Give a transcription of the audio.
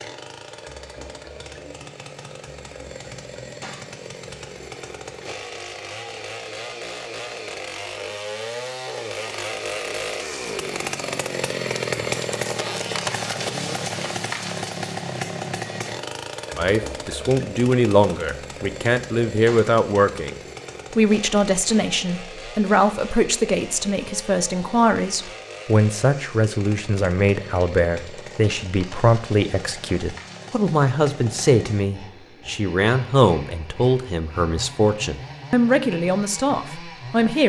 This won't do any longer. We can't live here without working. We reached our destination, and Ralph approached the gates to make his first inquiries. When such resolutions are made, Albert, they should be promptly executed. What will my husband say to me? She ran home and told him her misfortune. I'm regularly on the staff. I'm here